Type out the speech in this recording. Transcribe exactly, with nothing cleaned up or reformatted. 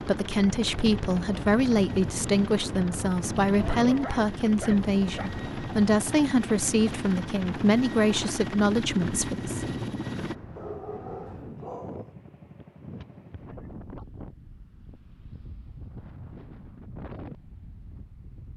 but the Kentish people had very lately distinguished themselves by repelling Perkin's invasion, and as they had received from the king many gracious acknowledgments for this,